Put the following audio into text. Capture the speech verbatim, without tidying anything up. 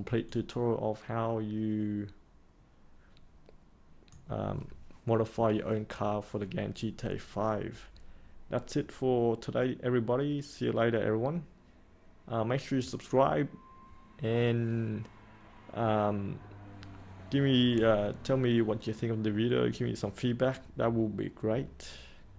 complete tutorial of how you um, modify your own car for the game G T A five. That's it for today, everybody. See you later, everyone. Uh, make sure you subscribe and um, give me uh, tell me what you think of the video. Give me some feedback. That will be great.